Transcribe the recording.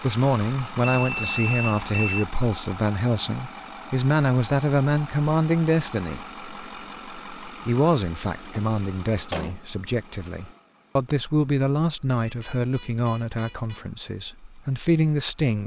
This morning, when I went to see him after his repulse of Van Helsing, his manner was that of a man commanding destiny. He was, in fact, commanding destiny, subjectively. But this will be the last night of her looking on at our conferences, and feeling the sting